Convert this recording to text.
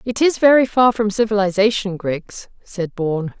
"It is very far from civilization, Griggs," said Bourne.